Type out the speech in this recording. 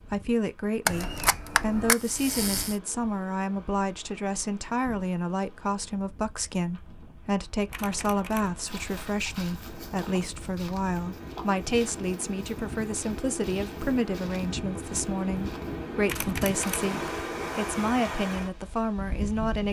I feel it greatly, and though the season is midsummer, I am obliged to dress entirely in a light costume of buckskin, and take Marcella baths which refresh me, at least for the while. My taste leads me to prefer the simplicity of primitive arrangements this morning. Great complacency. It's my opinion that the farmer is not in